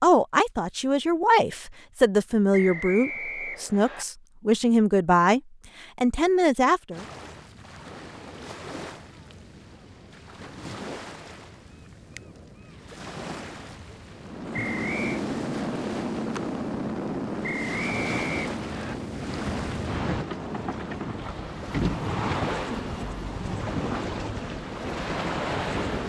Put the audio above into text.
"Oh, I thought she was your wife," said the familiar brute, Snooks, wishing him goodbye. And 10 minutes after,